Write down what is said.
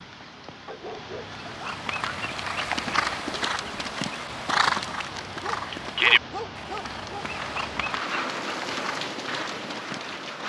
Get him.